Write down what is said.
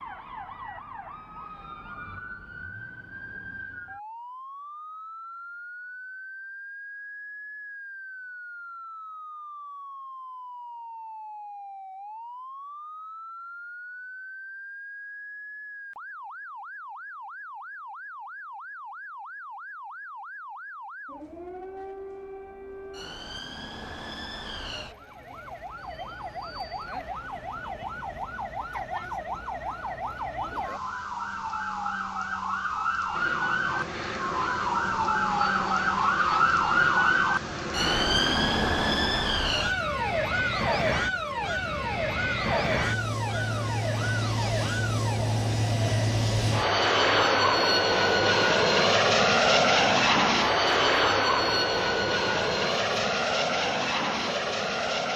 (no speech)